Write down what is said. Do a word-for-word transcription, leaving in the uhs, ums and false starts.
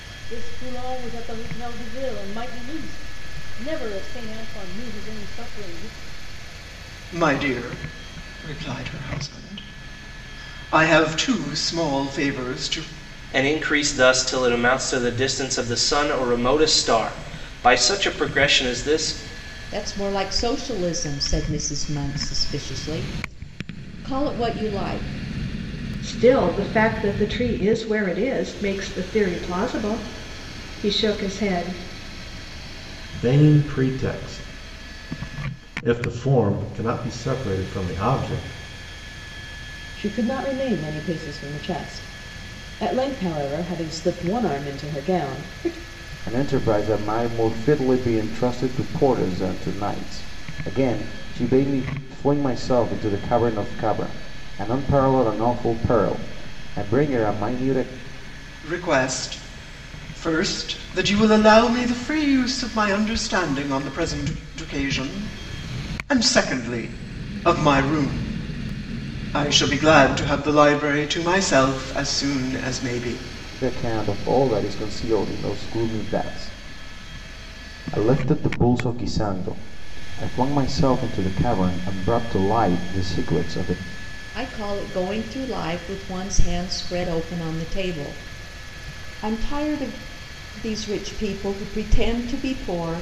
This Foulon was at the Hotel de Ville and might be loose. Never as Saint Antoine knew his own sufferings. My dear, replied her husband, I have two small favors to... And increase thus till it amounts to the distance of the sun or remotest star. By such a progression as this... That's more like socialism, said Missus Munn suspiciously. Call it what you like. Still, the fact that the tree is where it is makes the theory plausible. He shook his head. Vain pretext. If the form cannot be separated from the object. She could not remain many paces from the chest. At length, however, having slipped one arm into her gown, an enterprise that might more fitly be entrusted to porters than to knights. Again, she bade me fling myself into the cavern of Cabra, an unparalleled and awful peril, and bring her a minute request. First, that you will allow me the free use of my understanding on the present occasion, and secondly, of my room. I shall be glad to have the library to myself as soon as may be. The account of all that is concealed in those gloomy depths. I lifted the bulls of Guisando. I flung myself into the cavern and brought to light the secrets of it. I call it going through life with one's hands spread open on the table. I'm tired of these rich people who pretend to be poor